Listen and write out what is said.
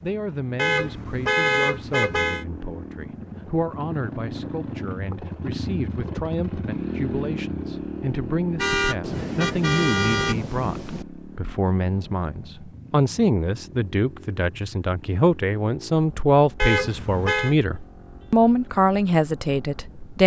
They are the men whose praises are celebrated in poetry, who are honored by sculpture and received with triumphant jubilations. And to bring this to pass, nothing new need be brought before men's minds. On seeing this, the Duke, the Duchess, and Don Quixote went some 12 paces forward to meet her. A moment Carling hesitated.